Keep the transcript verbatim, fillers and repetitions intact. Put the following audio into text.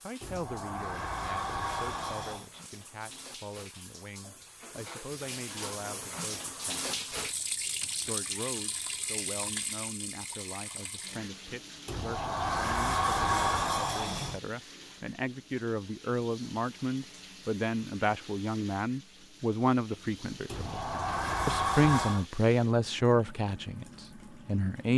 If I tell the reader that cats are so clever that she can catch swallows in the wing, I suppose I may be allowed to close this chapter. George Rhodes, so well known in afterlife as the friend of Pitt, clerk, et cetera, an executor of the Earl of Marchmont, but then a bashful young man, was one of the frequenters of the She springs on her prey unless sure of catching it. In her